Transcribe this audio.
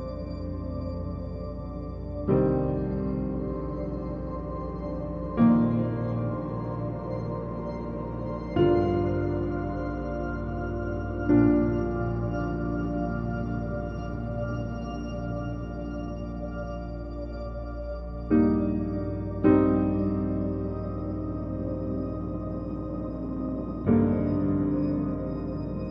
(no speech)